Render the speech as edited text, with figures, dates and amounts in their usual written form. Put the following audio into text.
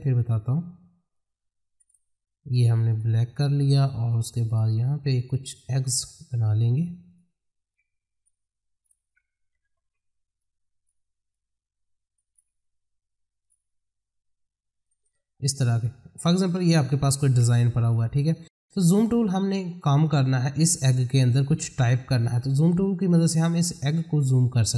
फिर बताता हूँ। ये हमने ब्लैक कर लिया और उसके बाद यहाँ पे कुछ एग्स बना लेंगे। इस तरह के, फॉर एग्जांपल ये आपके पास कोई डिज़ाइन पड़ा हुआ है, ठीक है। तो जूम टूल हमने काम करना है, इस एग के अंदर कुछ टाइप करना है, तो जूम टूल की मदद से हम इस एग को जूम कर सकते हैं।